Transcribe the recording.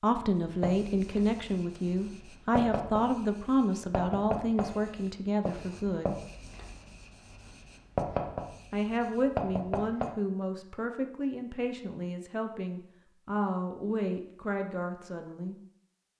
Often of late, in connection with you, I have thought of the promise about all things working together for good. I have with me one who most perfectly and patiently is helping— "Ah, wait," cried Garth suddenly.